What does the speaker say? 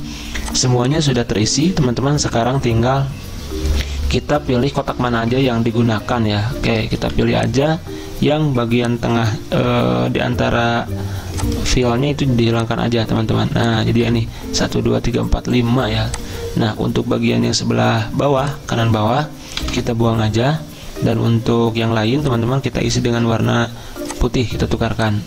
Semuanya sudah terisi teman-teman. Sekarang tinggal kita pilih kotak mana aja yang digunakan ya. Oke, kita pilih aja yang bagian tengah di antara filenya itu dihilangkan aja teman-teman. Nah jadi ini 1 2 3 4 5 ya. Nah untuk bagian yang sebelah bawah, kanan bawah, kita buang aja. Dan untuk yang lain teman-teman kita isi dengan warna putih, kita tukarkan.